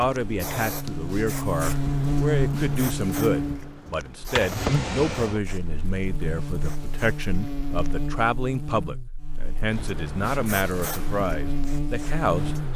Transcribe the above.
ought to be attached to the rear car where it could do some good, but instead, no provision is made there for the protection of the traveling public, and hence it is not a matter of surprise that cows